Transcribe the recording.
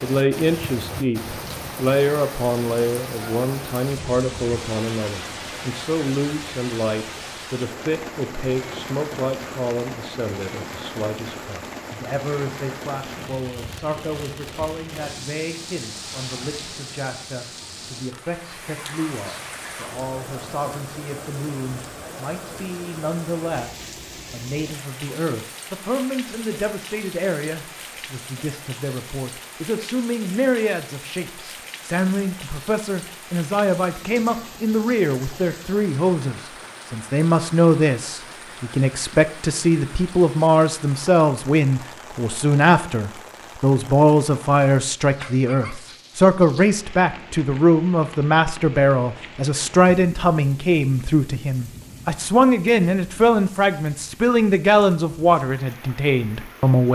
It lay inches deep, layer upon layer of one tiny particle upon another, and so loose and light that a thick, opaque, smoke-like column descended at the slightest touch. And ever as they flashed forward, Sarka was recalling that vague hint on the lips of Jaska to the effects that Lua, for all her sovereignty of the moon, might be nonetheless a native of the earth. The ferment in the devastated area, was the gist of their report, is assuming myriads of shapes. Stanley, the professor, and a Zyobite came up in the rear with their 3 hoses. Since they must know this, we can expect to see the people of Mars themselves win, or soon after, those balls of fire strike the earth. Sarka raced back to the room of the master barrel as a strident humming came through to him. I swung again, and it fell in fragments, spilling the gallons of water it had contained from away.